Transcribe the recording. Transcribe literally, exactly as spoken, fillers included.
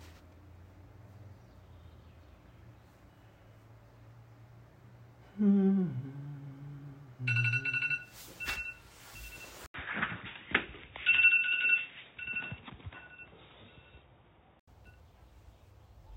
(no speech)